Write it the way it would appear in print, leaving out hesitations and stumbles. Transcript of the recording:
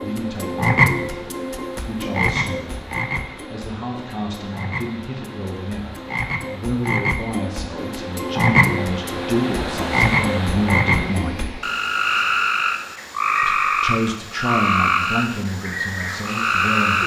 detail, which I see as the half-casting didn't hit it well enough. When we were by ourselves and the child managed to do something I didn't like, chose to try and make blank evidence of ourselves well